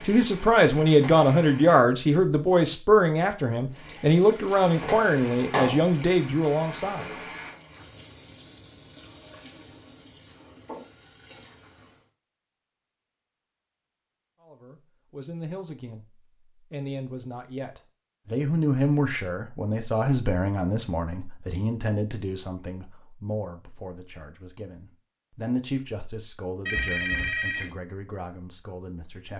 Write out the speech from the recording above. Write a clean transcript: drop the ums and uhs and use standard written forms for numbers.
To his surprise, when he had gone 100 yards, he heard the boys spurring after him, and he looked around inquiringly as young Dave drew alongside. Oliver was in the hills again, and the end was not yet. They who knew him were sure, when they saw his bearing on this morning, that he intended to do something more before the charge was given. Then the Chief Justice scolded the jurymen, and Sir Gregory Grogram scolded Mr. Chapman.